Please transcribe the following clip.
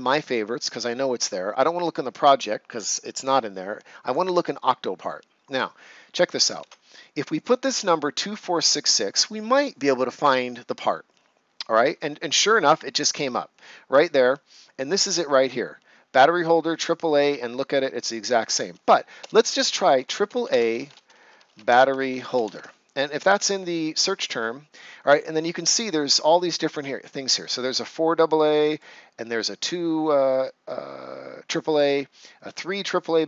my favorites because I know it's there. I don't want to look in the project because it's not in there. I want to look in Octopart. Now, check this out. If we put this number 2466, we might be able to find the part. All right, and sure enough, it just came up right there. And this is it right here. Battery holder, AAA, and look at it, it's the exact same. But let's just try AAA battery holder. And if that's in the search term, all right, and then you can see there's all these different things here. So there's a 4 AA, and there's a 2 AAA, a 3 AAA